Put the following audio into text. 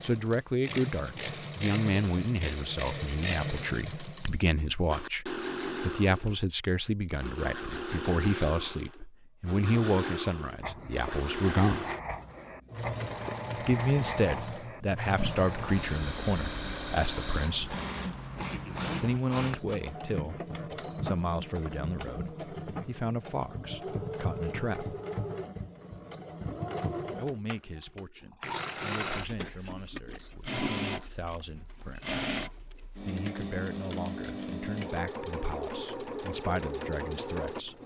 So directly it grew dark, the young man went and hid himself in the apple tree to begin his watch. But the apples had scarcely begun to ripen before he fell asleep, and when he awoke at sunrise, the apples were gone. "Give me instead that half-starved creature in the corner," asked the prince. Then he went on his way till, some miles further down the road, he found a fox caught in a trap. "I will make his fortune, and will present your monastery with 20,000 francs." And he could bear it no longer, and turned back to the palace, in spite of the dragon's threats.